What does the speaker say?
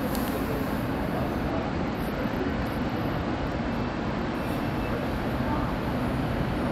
(no speech)